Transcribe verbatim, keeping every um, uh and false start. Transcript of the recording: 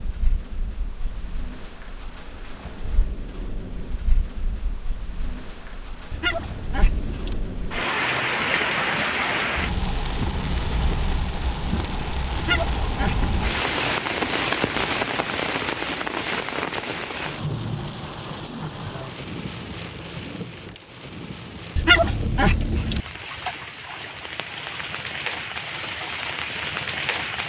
(no speech)